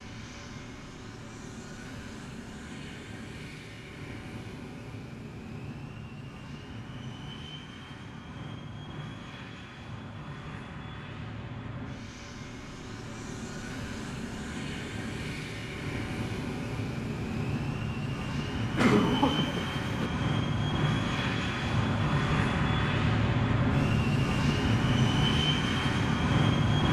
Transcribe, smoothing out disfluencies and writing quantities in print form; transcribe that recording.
(no speech)